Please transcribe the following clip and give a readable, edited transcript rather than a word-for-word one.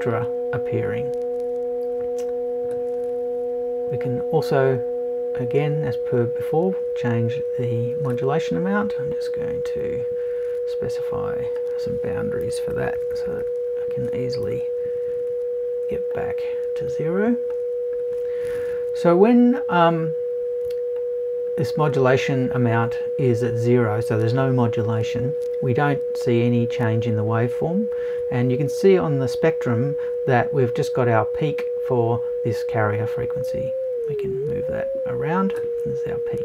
Electra appearing. We can also, again as per before, change the modulation amount. I'm just going to specify some boundaries for that so that I can easily get back to 0. So when this modulation amount is at 0, so there's no modulation, we don't see any change in the waveform, and you can see on the spectrum that we've just got our peak for this carrier frequency. We can move that around. This is our peak.